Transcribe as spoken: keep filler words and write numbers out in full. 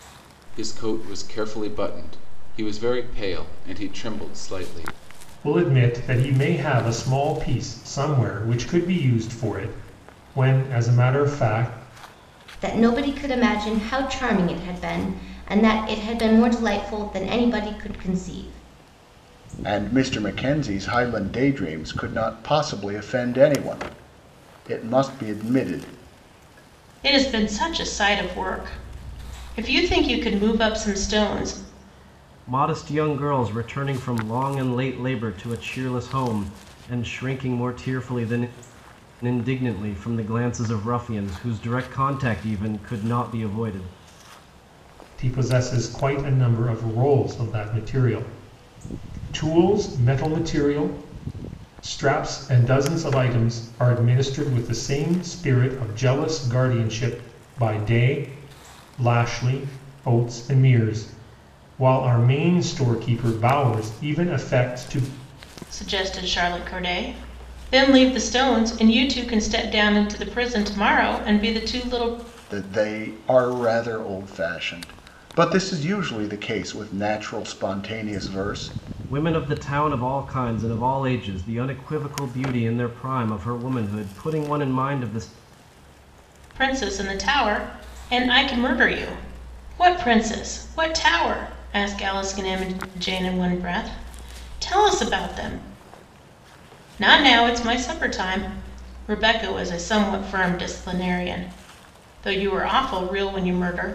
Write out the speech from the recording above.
His coat was carefully buttoned. He was very pale, and he trembled slightly. We'll admit that he may have a small piece somewhere which could be used for it, when, as a matter of fact, that nobody could imagine how charming it had been, and that it had been more delightful than anybody could conceive. And Mister Mackenzie's Highland daydreams could not possibly offend anyone. It must be admitted. It has been such a sight of work. If you think you could move up some stones... Modest young girls returning from long and late labor to a cheerless home, and shrinking more tearfully than indignantly from the glances of ruffians whose direct contact even could not be avoided. He possesses quite a number of rolls of that material. Tools, metal material, straps, and dozens of items are administered with the same spirit of jealous guardianship by Day, Lashley, Oates, and Mears, while our main storekeeper Bowers even affects to... suggested Charlotte Corday. Then leave the stones, and you two can step down into the prison tomorrow and be the two little... That they are rather old-fashioned. But this is usually the case with natural, spontaneous verse. Women of the town of all kinds and of all ages, the unequivocal beauty in their prime of her womanhood, putting one in mind of this princess in the tower, and I can murder you. What princess? What tower? Asked Alice and Em and Jane in one breath. Tell us about them. Not now, it's my supper time. Rebecca was a somewhat firm disciplinarian. Though you were awful real when you murder.